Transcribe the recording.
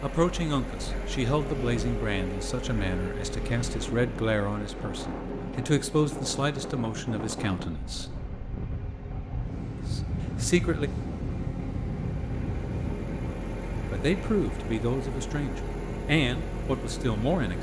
Approaching Uncas, she held the blazing brand in such a manner as to cast its red glare on his person, and to expose the slightest emotion of his countenance. Secretly, but they proved to be those of a stranger, and, what was still more